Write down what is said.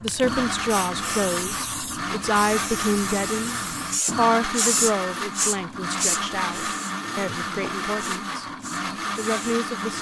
The serpent's jaws closed, its eyes became deadened. Far through the grove its length was stretched out, yet with great importance. The revenues of the